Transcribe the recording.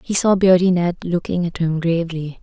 He saw Beardy Ned looking at him gravely.